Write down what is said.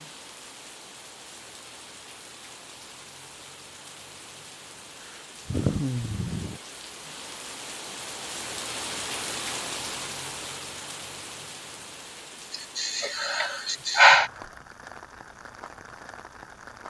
(no speech)